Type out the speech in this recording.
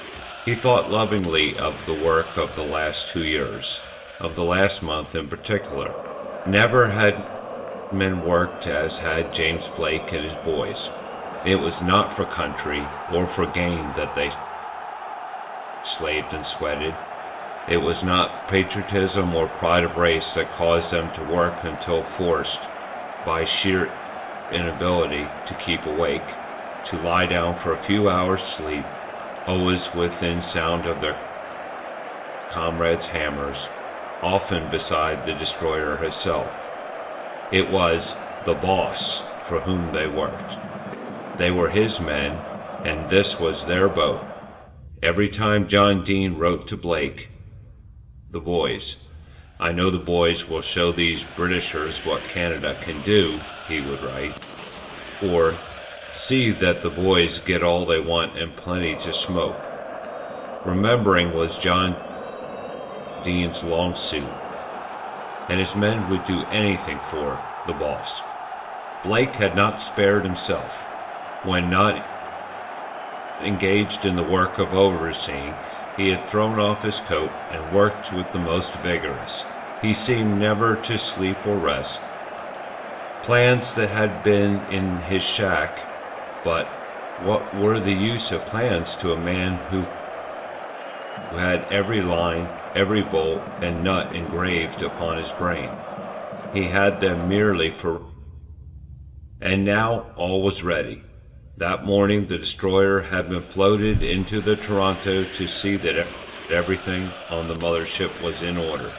He thought lovingly of the work of the last 2 years, of the last month in particular. Never had men worked as had James Blake and his boys. It was not for country or for gain that they slaved and sweated. It was not patriotism or pride of race that caused them to work until forced by sheer inability to keep awake, to lie down for a few hours' sleep, always within sound of their comrades' hammers, often beside the destroyer herself. It was the boss for whom they worked. They were his men, and this was their boat. Every time John Dean wrote to Blake, "The boys, I know the boys will show these Britishers what Canada can do," he would write, or "see that the boys get all they want and plenty to smoke." Remembering was John Dean's long suit, and his men would do anything for the boss. Blake had not spared himself. When not engaged in the work of overseeing, he had thrown off his coat and worked with the most vigorous. He seemed never to sleep or rest. Plans that had been in his shack, but what were the use of plans to a man who had every line, every bolt and nut engraved upon his brain? He had them merely for... And now all was ready. That morning the destroyer had been floated into the Toronto to see that everything on the mothership was in order.